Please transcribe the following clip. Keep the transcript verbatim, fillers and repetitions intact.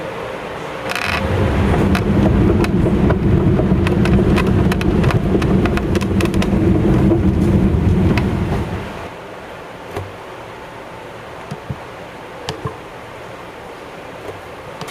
(no speech)